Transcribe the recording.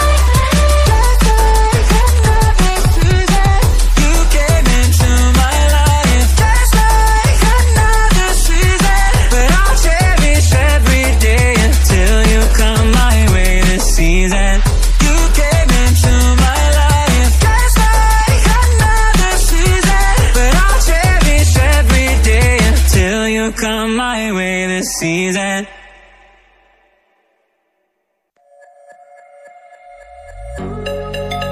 Come my way this season.